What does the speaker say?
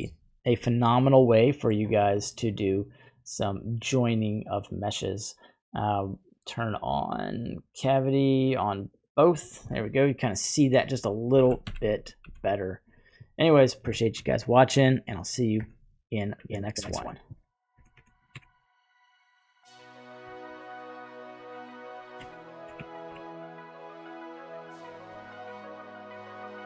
a phenomenal way for you guys to do some joining of meshes. Turn on cavity on both. There we go. You kind of see that just a little bit better. Anyways, appreciate you guys watching, and I'll see you in the next one.